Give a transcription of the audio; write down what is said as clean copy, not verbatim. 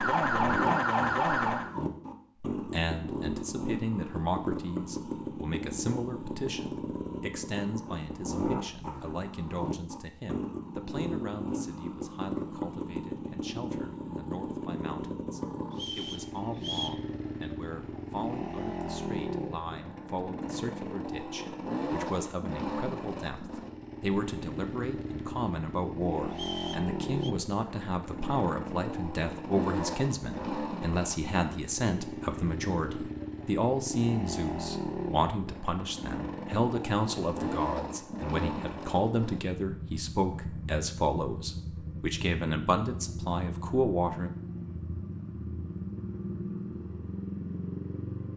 and, anticipating that Hermocrates will make a similar petition, extends by anticipation a like indulgence to him. The plain around the city was highly cultivated and sheltered in the north by mountains. It was oblong, and where falling out of the straight line followed the circular ditch, which was of an incredible depth. They were to deliberate in common about war, and the king was not to have the power of life and death over his kinsmen, unless he had the assent of the majority. The all-seeing Zeus, wanting to punish them, held a council of the gods, and when he had called them together, he spoke as follows, which gave an abundant supply of cool water